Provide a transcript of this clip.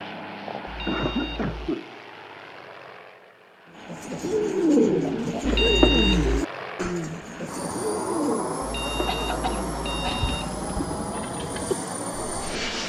(no speech)